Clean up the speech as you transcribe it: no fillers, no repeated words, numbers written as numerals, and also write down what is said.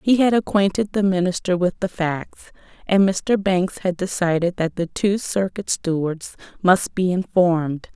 He had acquainted the minister with the facts, and Mr. Banks had decided that the 2 circuit stewards must be informed.